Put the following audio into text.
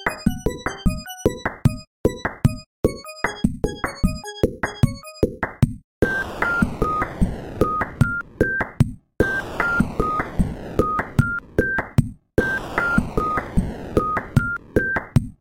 (no speech)